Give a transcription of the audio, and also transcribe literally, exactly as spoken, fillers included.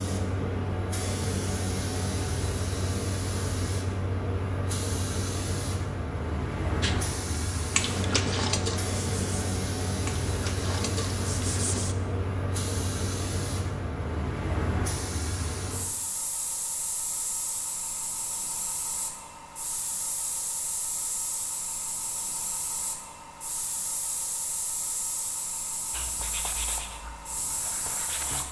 (no speech)